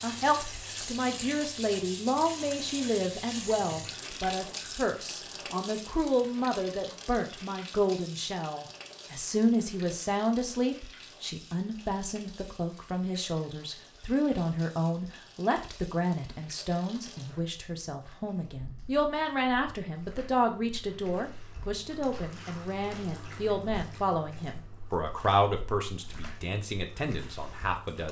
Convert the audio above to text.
A health to my dearest lady, long may she live and well, but a curse on the cruel mother that burnt my golden shell." As soon as he was sound asleep, she unfastened the cloak from his shoulders, threw it on her own, left the granite and stones, and wished herself home again. The old man ran after him, but the dog reached a door, pushed it open, and ran in, the old man following him. For a crowd of persons to be dancing attendance on half a dozen